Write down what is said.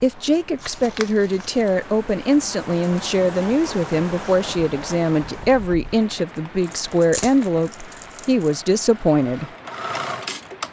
If Jake expected her to tear it open instantly and share the news with him before she had examined every inch of the big square envelope, he was disappointed.